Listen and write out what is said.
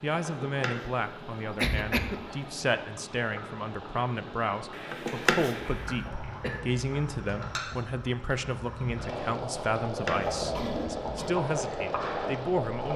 The eyes of the man in black, on the other hand, deep set and staring from under prominent brows, were cold but deep. Gazing into them, one had the impression of looking into countless fathoms of ice. Still hesitating, they bore him